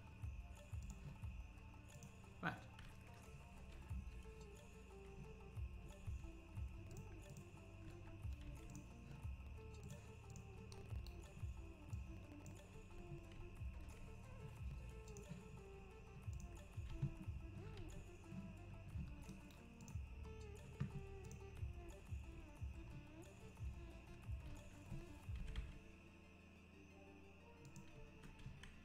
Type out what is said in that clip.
Right.